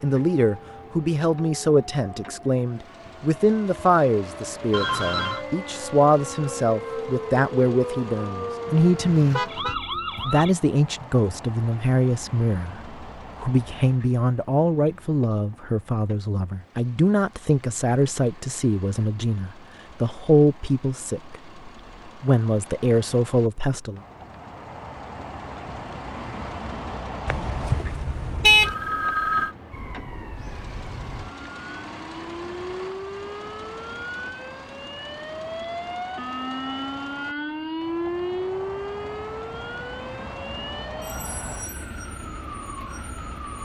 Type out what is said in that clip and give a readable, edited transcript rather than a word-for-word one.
and the leader, who beheld me so attent, exclaimed, "Within the fires the spirits are. Each swathes himself with that wherewith he burns." And he to me, "That is the ancient ghost of the Nereus Myrrha, who became beyond all rightful love her father's lover. I do not think a sadder sight to see was in Aegina, the whole people sick. When was the air so full of pestilence?"